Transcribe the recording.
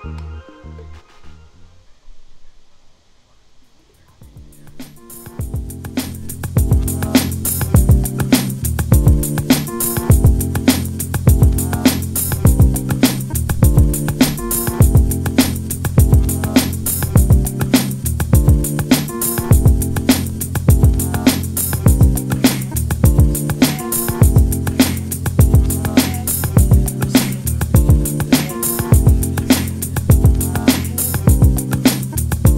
(no speech)